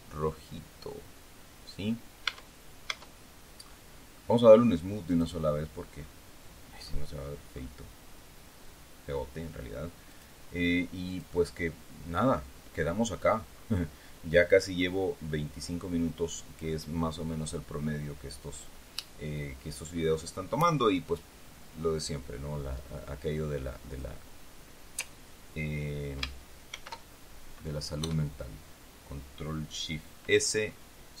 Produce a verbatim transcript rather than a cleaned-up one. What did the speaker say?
rojito, ¿sí? Vamos a darle un smooth de una sola vez porque ay, si no se va a ver feito, feote en realidad. Eh, y pues que nada, quedamos acá. Ya casi llevo veinticinco minutos, que es más o menos el promedio que estos, eh, que estos videos están tomando. Y pues lo de siempre, ¿no? La, aquello de la, de la, eh, de la salud mental. Control Shift S,